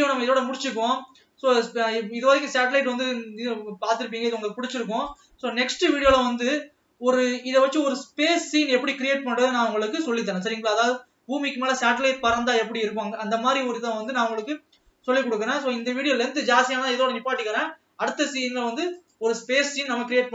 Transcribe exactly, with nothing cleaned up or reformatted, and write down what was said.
நம்ம இதோட முடிச்சுக்குவோம். ஸோ இது வரைக்கும் சேட்டலைட் வந்து பார்த்துருப்பீங்க, இது உங்களுக்கு பிடிச்சிருக்கும். ஸோ நெக்ஸ்ட் வீடியோவில் வந்து ஒரு இதை வச்சு ஒரு ஸ்பேஸ் சீன் எப்படி கிரியேட் பண்ணுறது நான் உங்களுக்கு சொல்லித்தரேன், சரிங்களா? அதாவது பூமிக்கு மேலே சேட்டலைட் பறந்தா எப்படி இருப்பாங்க அந்த மாதிரி ஒரு இதை வந்து நான் உங்களுக்கு சொல்லிக் கொடுக்குறேன். ஸோ இந்த வீடியோ லென்த் ஜாஸ்தியான இதோட நிப்பாட்டிக்கிறேன். அடுத்த சீனில் வந்து ஒரு ஸ்பேஸ் சீன் நம்ம கிரியேட்